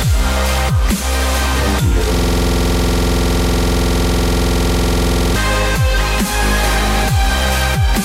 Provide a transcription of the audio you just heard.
(no speech)